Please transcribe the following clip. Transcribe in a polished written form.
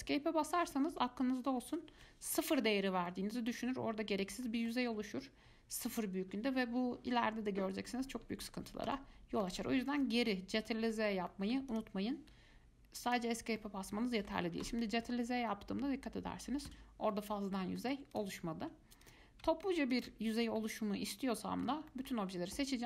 Escape'e basarsanız aklınızda olsun 0 değeri verdiğinizi düşünür. Orada gereksiz bir yüzey oluşur. 0 büyüklüğünde ve bu ileride de göreceksiniz çok büyük sıkıntılara yol açar. O yüzden geri Ctrl+Z yapmayı unutmayın. Sadece Escape'e basmanız yeterli değil. Şimdi Ctrl+Z yaptığımda dikkat edersiniz. Orada fazladan yüzey oluşmadı. Topluca bir yüzey oluşumu istiyorsam da bütün objeleri seçeceğim.